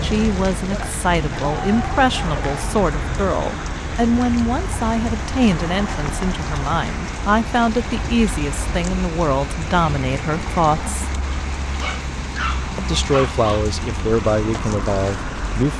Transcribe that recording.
She was an excitable, impressionable sort of girl, and when once I had obtained an entrance into her mind, I found it the easiest thing in the world to dominate her thoughts. Destroy flowers if thereby we can evolve new